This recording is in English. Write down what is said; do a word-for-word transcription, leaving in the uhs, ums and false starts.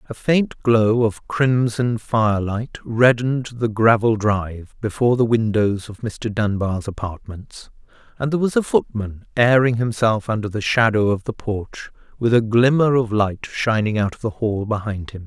A faint glow of crimson firelight reddened the gravel drive before the windows of Mister Dunbar's apartments, and there was a footman airing himself under the shadow of the porch, with a glimmer of light shining out of the hall behind him.